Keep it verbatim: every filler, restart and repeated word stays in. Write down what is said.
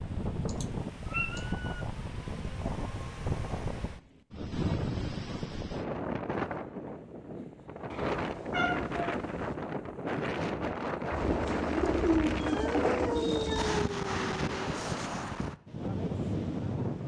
(no speech)